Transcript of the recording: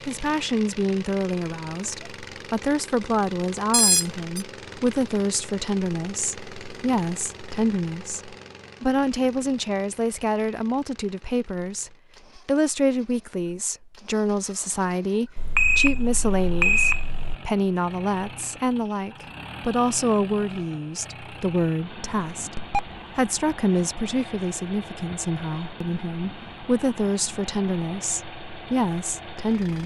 His passions being thoroughly aroused, a thirst for blood was allied with him, with a thirst for tenderness. Yes, tenderness. But on tables and chairs lay scattered a multitude of papers, illustrated weeklies, journals of society, cheap miscellanies, penny novelettes, and the like. But also a word he used, the word test, had struck him as particularly significant somehow in him, with a thirst for tenderness. Yes, tenderness.